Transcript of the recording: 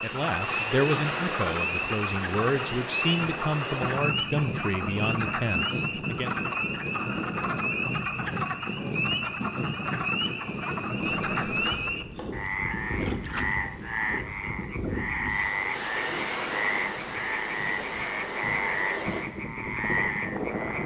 At last, there was an echo of the closing words which seemed to come from a large gum tree beyond the tents.